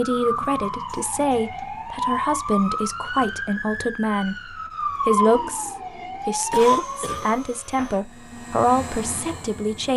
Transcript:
the credit to say that her husband is quite an altered man. His looks, his spirits, and his temper are all perceptibly changed.